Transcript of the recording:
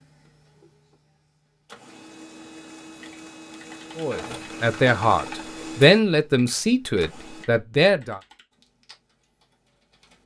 At their heart. Then let them see to it that their